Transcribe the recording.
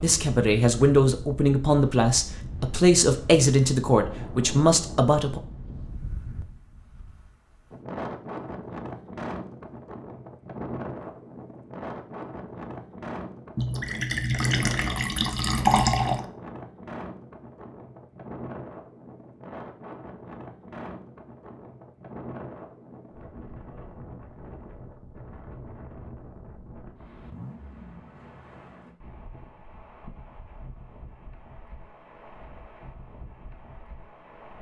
This cabaret has windows opening upon the place, a place of exit into the court, which must abut upon...